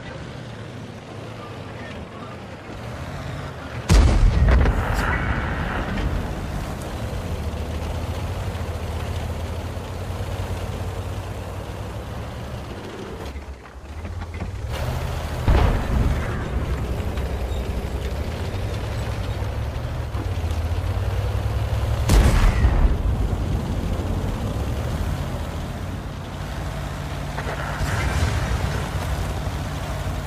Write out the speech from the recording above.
(no speech)